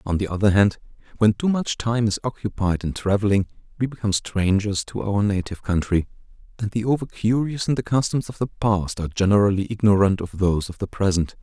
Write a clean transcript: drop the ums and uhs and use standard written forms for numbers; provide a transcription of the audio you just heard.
On the other hand, when too much time is occupied in traveling, we become strangers to our native country, and the over-curious and the customs of the past are generally ignorant of those of the present.